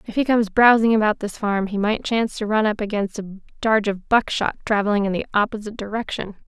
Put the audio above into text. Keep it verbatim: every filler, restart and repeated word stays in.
If he comes browsing about this farm, he might chance to run up against a barge of buckshot traveling in the opposite direction.